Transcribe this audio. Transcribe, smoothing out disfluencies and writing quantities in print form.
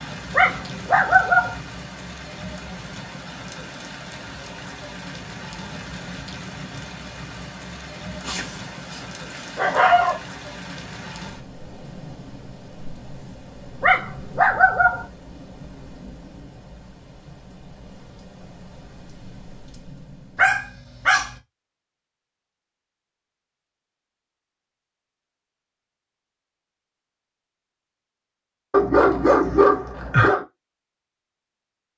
(no speech)